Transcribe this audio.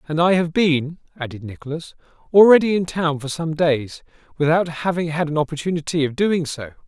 "And I have been," added Nicholas, "already in town for some days, without having had an opportunity of doing so."